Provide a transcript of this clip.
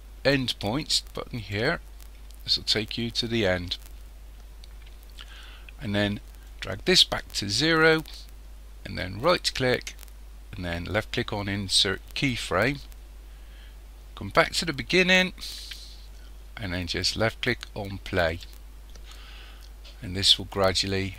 endpoints button here. This will take you to the end. And then drag this back to 0, and then right click, and then left click on insert keyframe. Come back to the beginning, and then just left click on play. And this will gradually